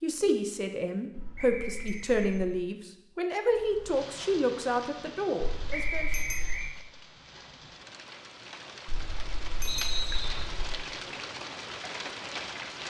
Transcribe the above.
You see, said Em, hopelessly turning the leaves, whenever he talks she looks out at the door.